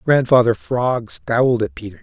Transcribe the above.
Grandfather Frog scowled at Peter.